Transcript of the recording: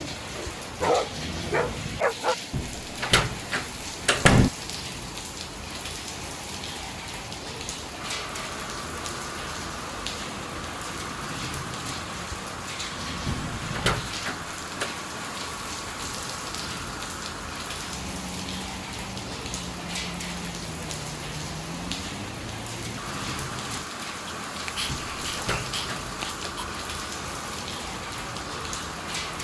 (no speech)